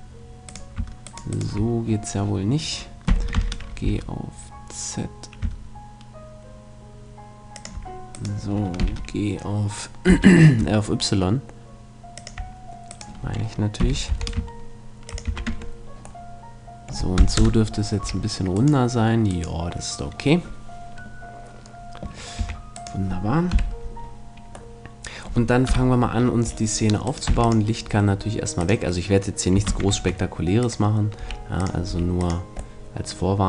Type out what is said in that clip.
So geht's ja wohl nicht. Geh auf Z. So, geh auf Y. Meine ich natürlich. So und so dürfte es jetzt ein bisschen runder sein. Ja, das ist okay. Wunderbar. Und dann fangen wir mal an, uns die Szene aufzubauen. Licht kann natürlich erstmal weg. Also ich werde jetzt hier nichts groß Spektakuläres machen. Ja, also nur als Vorwarnung.